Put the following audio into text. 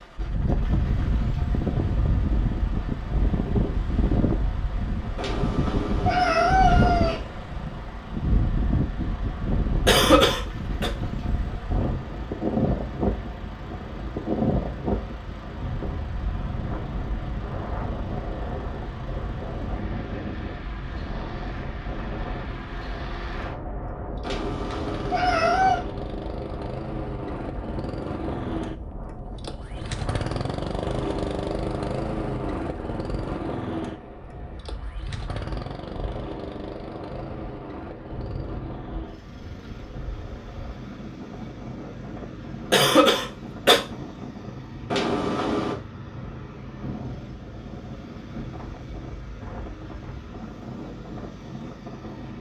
(no speech)